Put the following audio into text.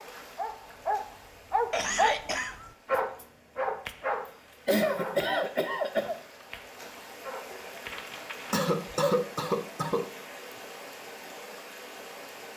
(no speech)